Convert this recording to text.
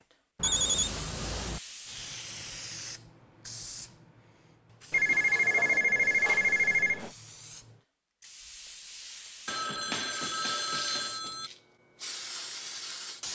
(no speech)